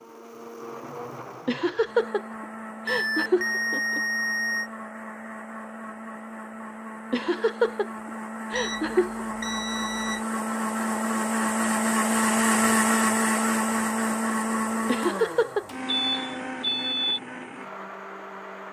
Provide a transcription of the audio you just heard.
(no speech)